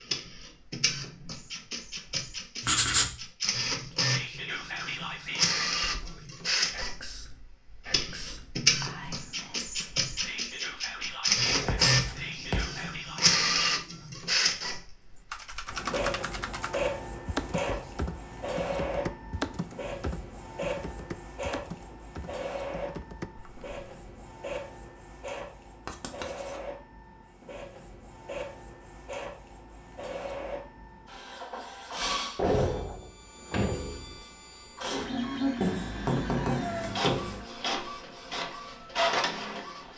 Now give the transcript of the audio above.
(no speech)